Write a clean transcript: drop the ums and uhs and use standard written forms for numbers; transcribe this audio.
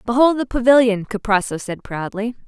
"Behold the pavilion," Caprasso said proudly.